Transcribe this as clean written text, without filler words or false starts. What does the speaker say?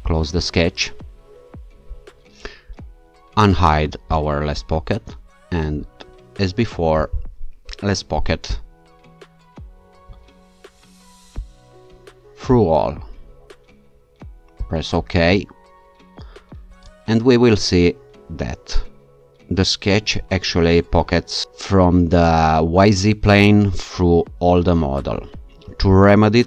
close the sketch, unhide our last pocket, and as before, last pocket through all. Press OK, and we will see that the sketch actually pockets from the YZ plane through all the model. To remedy